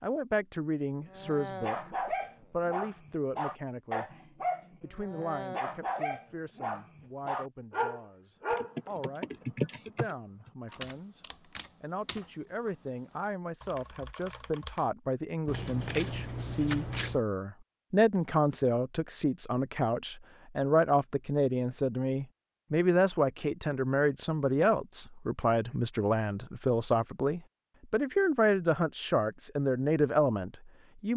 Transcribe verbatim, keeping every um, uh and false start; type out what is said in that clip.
I went back to reading Sir's book, but I leafed through it mechanically. Between the lines, I kept seeing fearsome, wide-open jaws. All right, sit down, my friends, and I'll teach you everything I myself have just been taught by the Englishman H C Sir. Ned and Conseil took seats on a couch, and right off the Canadian said to me, "Maybe that's why Kate Tender married somebody else," replied Mister Land philosophically. "But if you're invited to hunt sharks in their native element, you